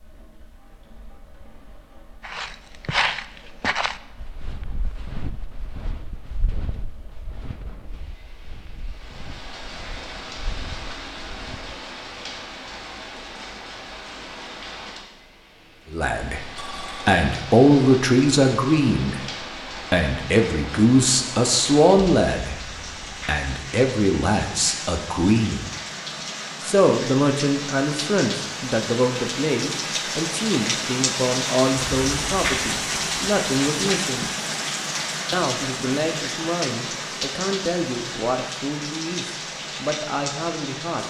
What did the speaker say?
Lad, and all the trees are green, and every goose a swan, lad, and every lass a queen. So the merchant and his friends dug about the place, and soon came upon all stolen property. Nothing was missing. Now this is the life of mine. I can't tell you what a fool he is, but I haven't the heart